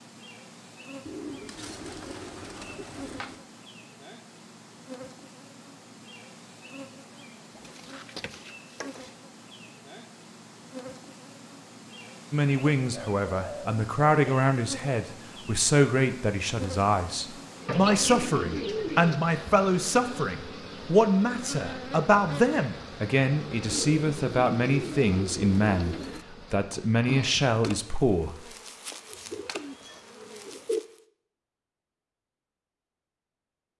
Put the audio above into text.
Many wings, however, and the crowding around his head was so great that he shut his eyes. My suffering and my fellows' suffering, what matter about them? Again, he deceiveth about many things in man, that many a shell is poor.